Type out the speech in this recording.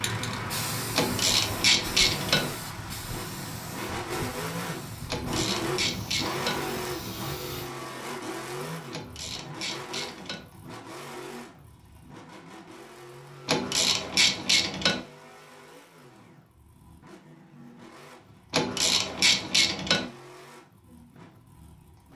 (no speech)